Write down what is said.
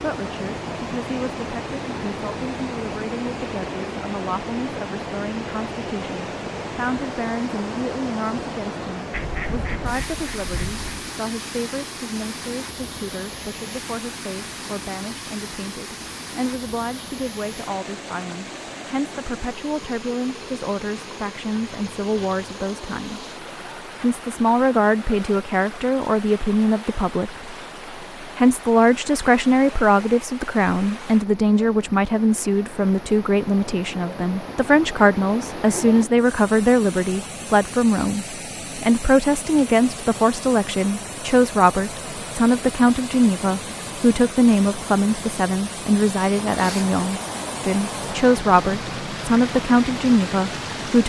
But Richard, because he was detected in consulting and deliberating with the judges on the lawfulness of restoring the Constitution, found his barons immediately in arms against him, was deprived of his liberty, saw his favorites, his ministers, his tutors butchered before his face, or banished and detainted, and was obliged to give way to all this violence. Hence the perpetual turbulence, disorders, factions, and civil wars of those times. Hence the small regard paid to a character or the opinion of the public. Hence the large discretionary prerogatives of the crown, and the danger which might have ensued from the too great limitation of them. The French cardinals, as soon as they recovered their liberty, fled from Rome, and protesting against the forced election, chose Robert, son of the Count of Geneva, who took the name of Clement VII and resided at Avignon. Chose Robert, son of the Count of Geneva, who